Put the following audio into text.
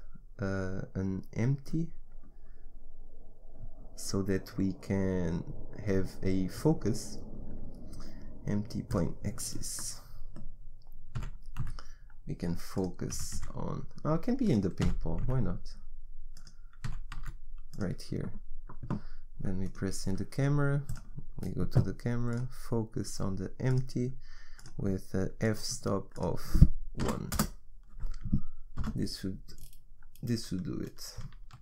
an empty so that we can have a focus. Empty point axis. We can focus on, it can be in the paintball, why not? Right here. Then we press in the camera, we go to the camera, focus on the empty with a f-stop of 1. This should do it.